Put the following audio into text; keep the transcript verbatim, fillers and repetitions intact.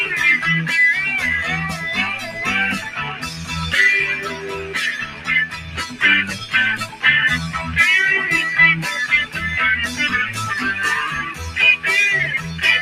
(no speech)